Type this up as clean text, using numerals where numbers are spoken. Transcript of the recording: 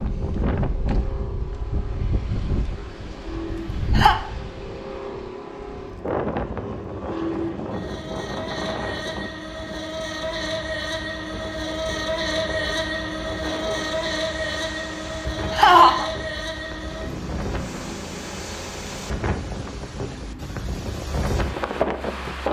(no speech)